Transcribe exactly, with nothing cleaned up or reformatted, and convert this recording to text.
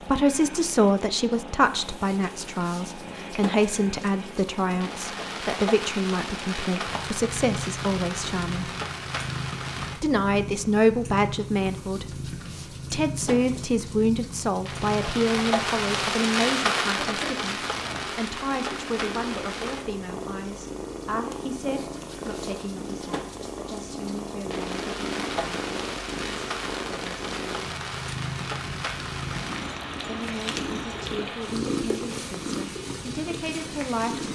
But her sister saw that she was touched by Nat's trials, and hastened to add the triumphs, that the victory might be complete, for success is always charming. Denied this noble badge of manhood, Ted soothed his wounded soul by appearing in follows of an amazing contest with him, and ties which were the wonder of all female eyes. Ah, he said, not taking off his hat, but just turning very round. Then he made an tearful independent sister, and dedicated her life to